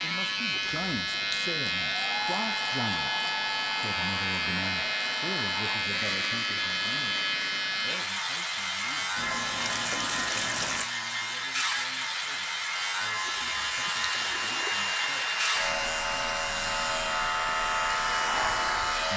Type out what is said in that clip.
There must be giants for sale now. Frost giants, said another of the men. Clearly this is a better country than Greenland. There isn't ice in the needle.